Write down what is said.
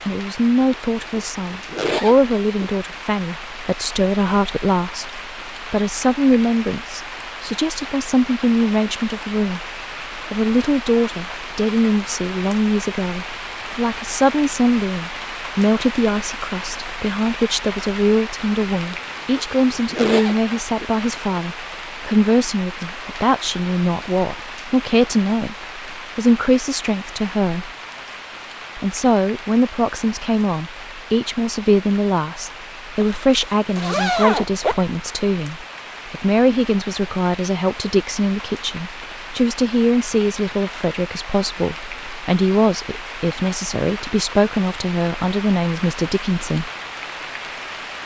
and it was no thought of her son, or of her living daughter Fanny, that stirred her heart at last, but a sudden remembrance, suggested by something in the arrangement of the room, of a little daughter dead in infancy long years ago. Like a sudden sunbeam melted the icy crust, behind which there was a real tender wound. Each glimpse into the room where he sat by his father, conversing with him about she knew not what, nor cared to know, was increased the strength to her. And so, when the paroxysms came on, each more severe than the last, there were fresh agonies and greater disappointments to him. If Mary Higgins was required as a help to Dixon in the kitchen, she was to hear and see as little of Frederick as possible, and he was, if necessary, to be spoken of to her under the name of Mr. Dickinson.